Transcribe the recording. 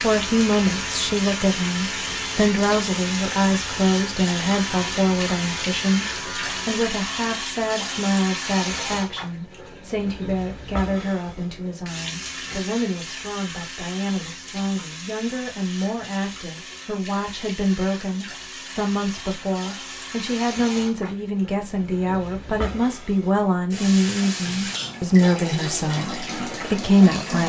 For a few moments she looked at him, then drowsily her eyes closed and her head fell forward on the cushion, and with a half-sad smile of satisfaction, Saint Hubert gathered her up into his arms. The woman was strong, but Diana was stronger, younger, and more active. Her watch had been broken some months before, and she had no means of even guessing the hour, but it must be well on in the evening. She was nerving herself. It came out right.